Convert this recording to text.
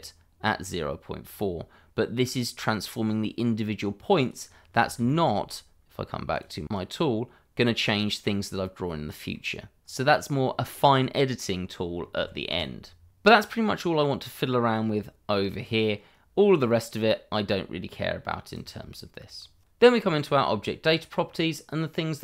at 0.4. But this is transforming the individual points. That's not, if I come back to my tool, going to change things that I've drawn in the future. So that's more a fine editing tool at the end. But that's pretty much all I want to fiddle around with over here. All of the rest of it I don't really care about in terms of this. Then we come into our object data properties and the things